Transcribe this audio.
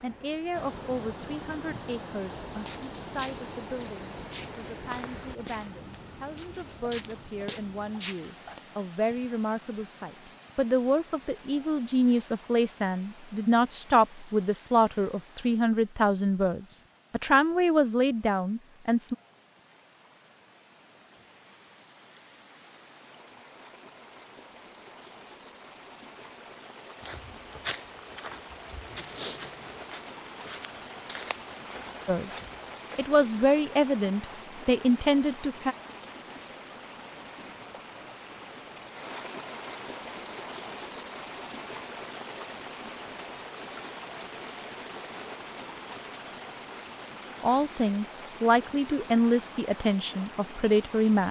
An area of over 300 acres on each side of the building was apparently abandoned. Thousands of birds appear in one view, a very remarkable sight. But the work of the evil genius of Laysan did not stop with the slaughter of 300,000 birds. A tramway was laid down, and birds. It was very evident they intended to all things likely to enlist the attention of predatory man.